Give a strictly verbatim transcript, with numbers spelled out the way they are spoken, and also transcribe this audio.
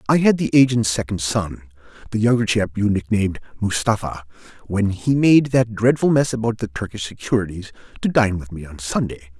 I had the agent's second son, the younger chap you nicknamed Mustafa, when he made that dreadful mess about the Turkish securities, to dine with me on Sunday.